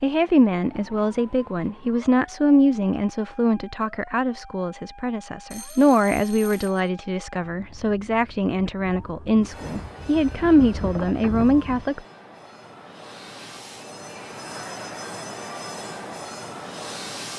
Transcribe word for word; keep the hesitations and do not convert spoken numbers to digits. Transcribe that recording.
A heavy man as well as a big one, he was not so amusing and so fluent to talk her out of school as his predecessor, nor, as we were delighted to discover, so exacting and tyrannical in school. He had come, he told them, a Roman Catholic